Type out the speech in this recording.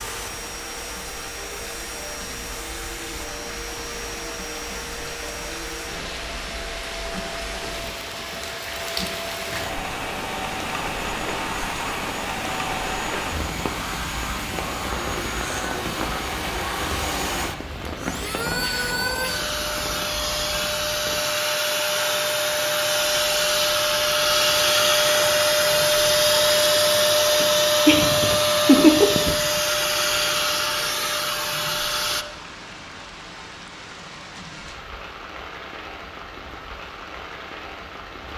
(no speech)